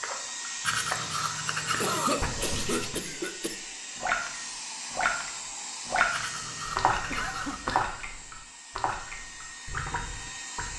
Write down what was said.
(no speech)